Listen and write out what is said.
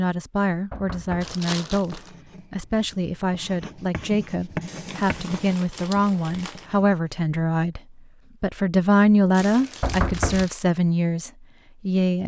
not aspire or desire to marry both, especially if I should, like Jacob, have to begin with the wrong one, however tender-eyed. But for divine Yoletta I could serve 7 years, yea,